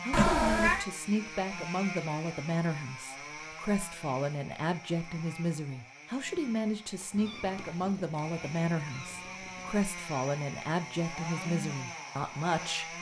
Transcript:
Humphrey managed to sneak back among them all at the manor house, crestfallen and abject in his misery. How should he manage to sneak back among them all at the manor house, crestfallen and abject in his misery? Not much.